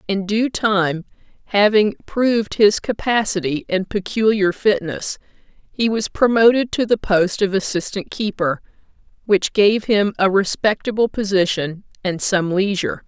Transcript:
In due time, having proved his capacity and peculiar fitness, he was promoted to the post of assistant keeper, which gave him a respectable position and some leisure.